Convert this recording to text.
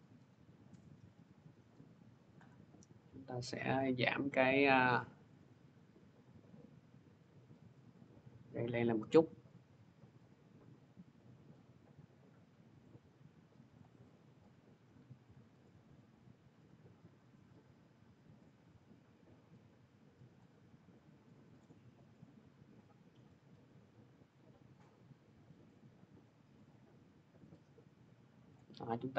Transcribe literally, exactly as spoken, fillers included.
Chúng ta sẽ giảm cái uh, đây lên là một chút. Đó, chúng ta